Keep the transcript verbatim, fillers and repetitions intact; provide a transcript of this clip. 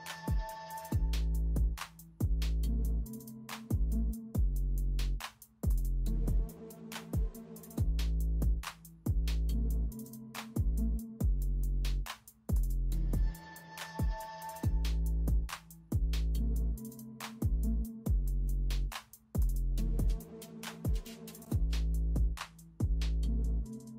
(no speech)